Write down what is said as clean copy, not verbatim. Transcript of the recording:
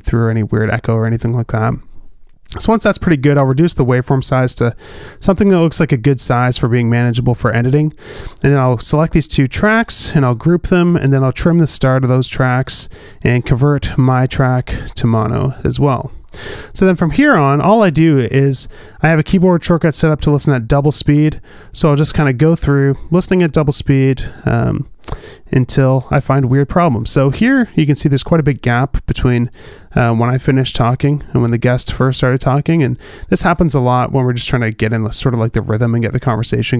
through any weird echo or anything like that. So once that's pretty good, I'll reduce the waveform size to something that looks like a good size for being manageable for editing. And then I'll select these 2 tracks and I'll group them, and then I'll trim the start of those tracks and convert my track to mono as well. So then from here on, all I do is I have a keyboard shortcut set up to listen at double speed. So I'll just kind of go through listening at double speed until I find weird problems. So here you can see there's quite a big gap between when I finished talking and when the guest first started talking. And this happens a lot when we're just trying to get in sort of like the rhythm and get the conversation